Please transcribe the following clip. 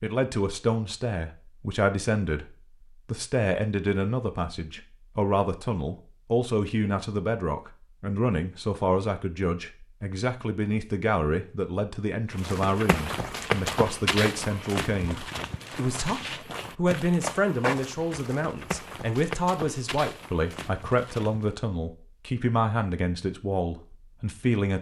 It led to a stone stair, which I descended. The stair ended in another passage, or rather tunnel, also hewn out of the bedrock, and running, so far as I could judge, exactly beneath the gallery that led to the entrance of our rooms, and across the great central cave. It was Todd, who had been his friend among the trolls of the mountains, and with Todd was his wife. I crept along the tunnel, keeping my hand against its wall, and feeling a